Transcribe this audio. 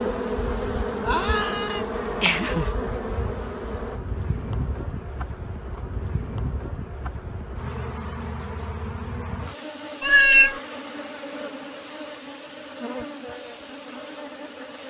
(no speech)